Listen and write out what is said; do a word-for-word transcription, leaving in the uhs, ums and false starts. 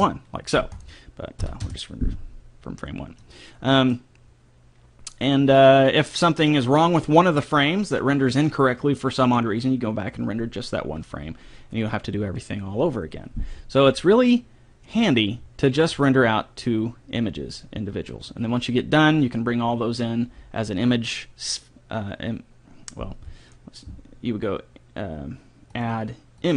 one, like so. But uh, we're just from, from frame one. Um, and uh, if something is wrong with one of the frames that renders incorrectly for some odd reason, you go back and render just that one frame, and you'll have to do everything all over again. So it's really handy to just render out two images, individuals. And then once you get done, you can bring all those in as an image. Uh, im well, you would go um, add